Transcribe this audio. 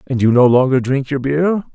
And you no longer drink your beer?